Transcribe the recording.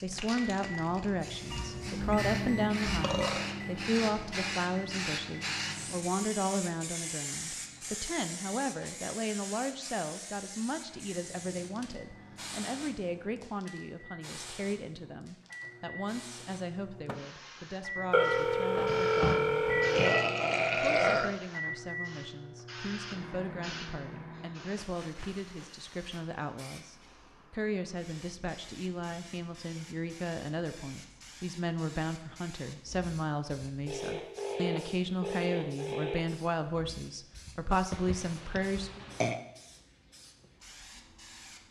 They swarmed out in all directions. They crawled up and down the hive. They flew off to the flowers and bushes, or wandered all around on the ground. The 10, however, that lay in the large cells got as much to eat as ever they wanted, and every day a great quantity of honey was carried into them. At once, as I hoped they would, the desperados were thrown out of their flight. Before separating on our several missions, Coonskin photographed the party, and Griswold repeated his description of the outlaws. Couriers had been dispatched to Ely, Hamilton, Eureka, and other points. These men were bound for Hunter, 7 miles over the mesa. Only an occasional coyote, or a band of wild horses, or possibly some prairie